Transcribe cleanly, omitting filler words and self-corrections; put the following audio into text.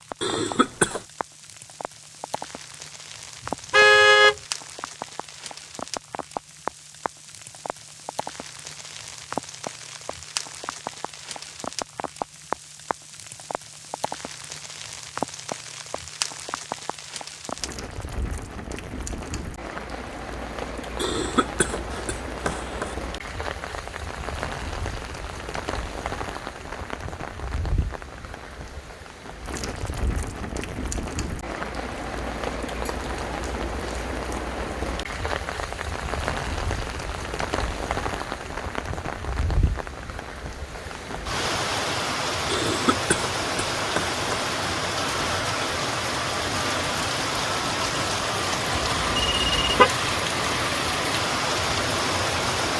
(no speech)